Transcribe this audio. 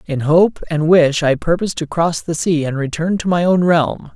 In hope and wish I purpose to cross the sea and return to my own realm.